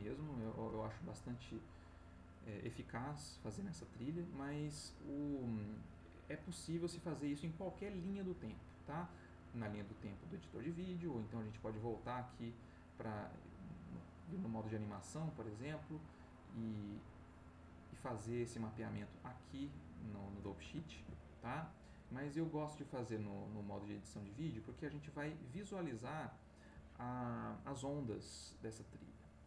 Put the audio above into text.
mesmo, eu acho bastante eficaz fazer nessa trilha, mas é possível se fazer isso em qualquer linha do tempo, tá? Na linha do tempo do editor de vídeo, ou então a gente pode voltar aqui no modo de animação, por exemplo, e fazer esse mapeamento aqui no Dope Sheet, tá? Mas eu gosto de fazer no modo de edição de vídeo porque a gente vai visualizar as ondas dessa trilha.